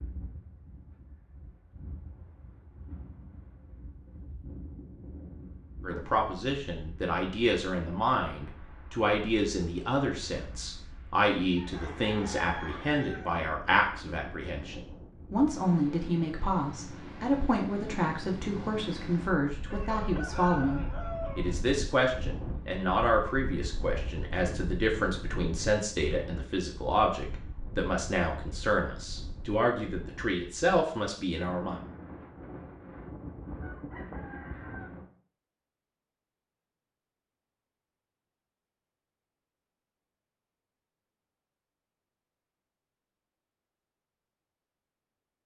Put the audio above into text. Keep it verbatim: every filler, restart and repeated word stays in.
or the proposition that ideas are in the mind to ideas in the other sense, that is to the things apprehended by our acts of apprehension. Once only did he make pause, at a point where the tracks of two horses converged with that he was following. It is this question, and not our previous question as to the difference between sense data and the physical object, that must now concern us. To argue that the tree itself must be in our mind.